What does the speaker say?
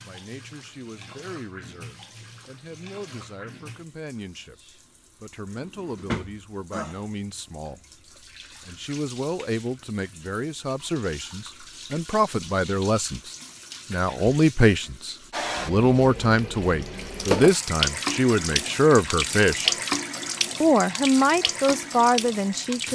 By nature she was very reserved and had no desire for companionship, but her mental abilities were by no means small, and she was well able to make various observations and profit by their lessons. Now only patience, a little more time to wait, for this time she would make sure of her fish. For her might goes farther than she could